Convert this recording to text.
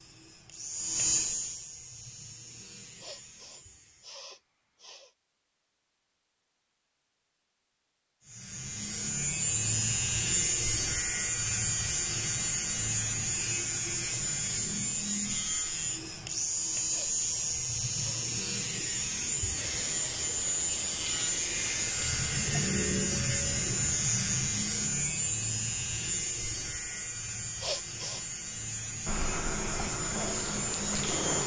(no speech)